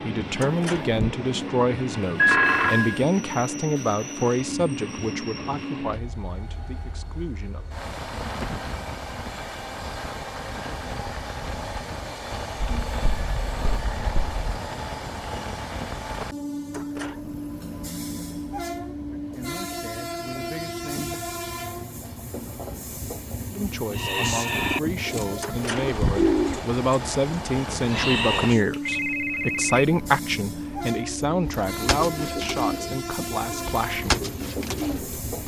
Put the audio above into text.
he determined again to destroy his notes, and began casting about for a subject which would occupy his mind to the exclusion of choice among the 3 shows in the neighborhood was about 17th century buccaneers, exciting action, and a soundtrack loud with shots and cutlass clashing.